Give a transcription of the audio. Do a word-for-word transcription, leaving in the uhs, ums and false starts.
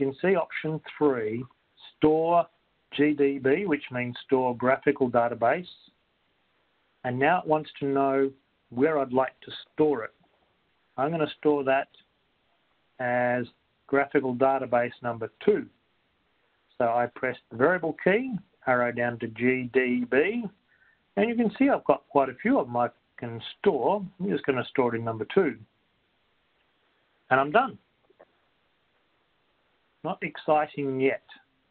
you can see option three, store G D B, which means store graphical database. And now it wants to know where I'd like to store it. I'm going to store that as graphical database number two. So I press the variable key, arrow down to G D B, and you can see I've got quite a few of them I can store. I'm just going to store it in number two. And I'm done. Not exciting yet.